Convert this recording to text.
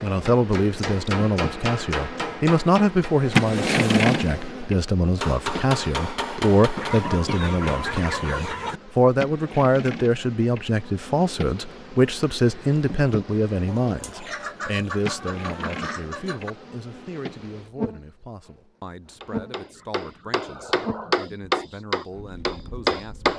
When Othello believes that Desdemona loves Cassio, he must not have before his mind seen the object, Desdemona's love for Cassio, or that Desdemona loves Cassio, for that would require that there should be objective falsehoods which subsist independently of any minds. And this, though not logically refutable, is a theory to be avoided if possible. Widespread of its stalwart branches, and in its venerable and imposing aspect.